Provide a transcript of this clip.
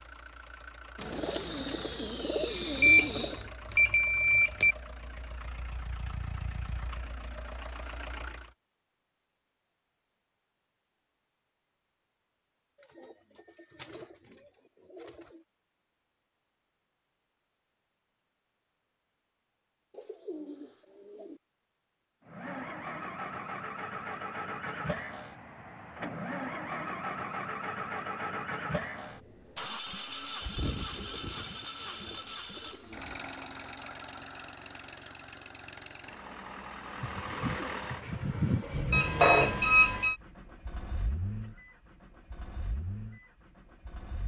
(no speech)